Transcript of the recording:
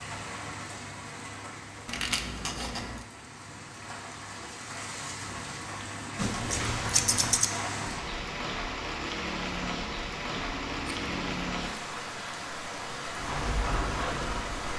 (no speech)